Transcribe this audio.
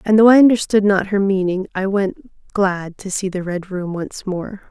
and though I understood not her meaning, I went glad to see the red room once more.